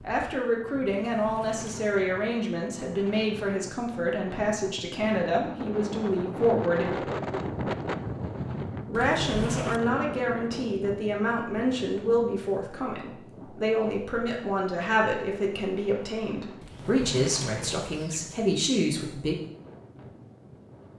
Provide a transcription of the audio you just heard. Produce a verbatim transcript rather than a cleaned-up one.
After recruiting and all necessary arrangements had been made for his comfort and passage to Canada, he was duly forwarded. Rations are not a guarantee that the amount mentioned will be forthcoming. They only permit one to have it if it can be obtained. Breeches, red stockings, heavy shoes with big